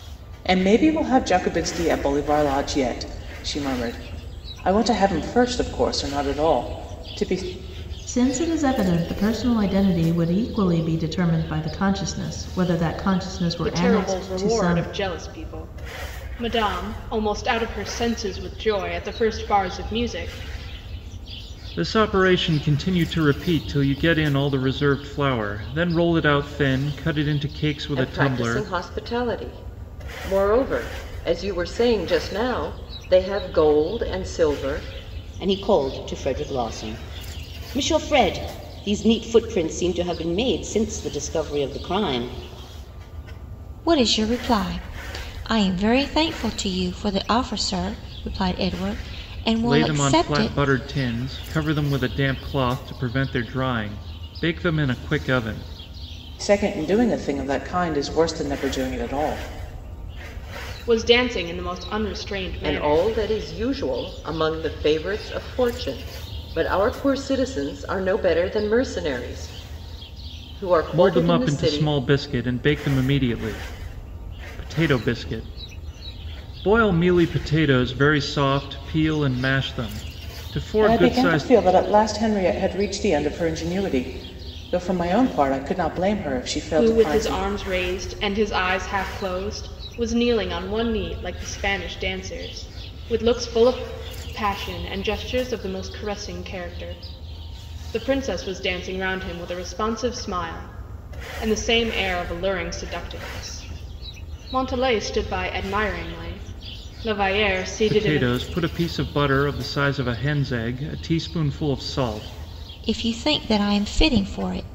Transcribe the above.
"And maybe we'll have Jockobinski at Bolivar Lodge yet," she murmured. "I want to have him first, of course, or not at all. Since it is evident the personal identity would equally be determined by the consciousness, whether that consciousness were annexed to some... The terrible reward of jealous people. Madame, almost out of her senses with joy at the first bars of music. This operation continue to repeat till you get in all the reserved flour, then roll it out thin, cut it into cakes with a tumbler. Practicing hospitality. Moreover, as you were saying just now, they have gold and silver. And he called to Frederick Lawson. "Monsieur Fred, these neat footprints seem to have been made since the discovery of the crime." "What is your reply?" "I am very thankful to you for the offer, sir," replied Edward, "and will accept it." Lay them on flat buttered tins, cover them with a damp cloth to prevent their drying. Bake them in a quick oven. Second, in doing a thing of that kind is worse than never doing it at all. Was dancing in the most unrestrained manner. And all that is usual among the favorites of fortune. But our poor citizens are no better than mercenaries, who are quartered in the city. Mold them up into small biscuit and bake them immediately. Potato biscuit. Boil mealy potatoes very soft, peel and mash them. To 4 good-sized... I began to feel that at last Henriette had reached the end of her ingenuity, though for my own part I could not blame her if she failed to find... Who, with his arms raised and his eyes half closed, was kneeling on one knee like the Spanish dancers, with looks full of passion and gestures of the most caressing character. The princess was dancing round him with a responsive smile, and the same air of alluring seductiveness. Montalais stood by admiringly. La Valliere, seated Potatoes, put a piece of butter of the size of a hen's egg, a teaspoonful of salt. "If you think that I am fitting for it,"